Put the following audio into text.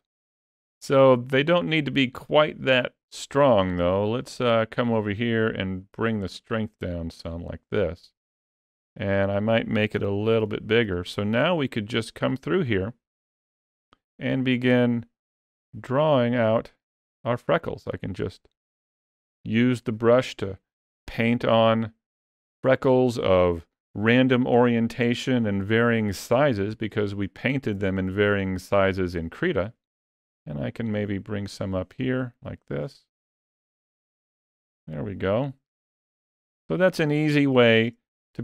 So they don't need to be quite that strong, though. Let's come over here and bring the strength down some like this. And I might make it a little bit bigger. So now we could just come through here and begin drawing out our freckles. I can just use the brush to paint on freckles of random orientation and varying sizes because we painted them in varying sizes in Krita. And I can maybe bring some up here like this. There we go. So that's an easy way